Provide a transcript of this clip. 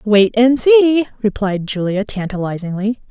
"Wait and see," replied Julia tantalizingly.